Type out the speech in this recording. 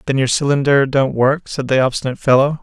Then your cylinder don't work, said the obstinate fellow.